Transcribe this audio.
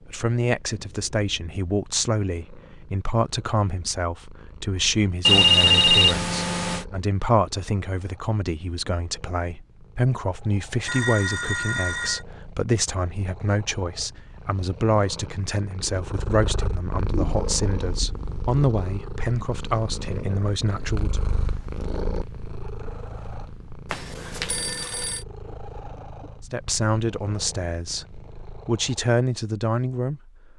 But from the exit of the station he walked slowly, in part to calm himself, to assume his ordinary appearance, and in part to think over the comedy he was going to play. Pencroff knew 50 ways of cooking eggs, but this time he had no choice, and was obliged to content himself with roasting them under the hot cinders. On the way, Pencroff asked him in the most natural Steps sounded on the stairs. Would she turn into the dining room?